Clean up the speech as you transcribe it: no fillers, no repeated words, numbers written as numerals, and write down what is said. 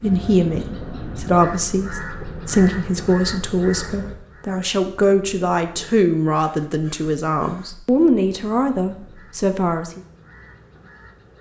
"Then hear me," said Arbaces, sinking his voice into a whisper. "Thou shalt go to thy tomb rather than to his arms." "Woman-eater either," said Pharisee.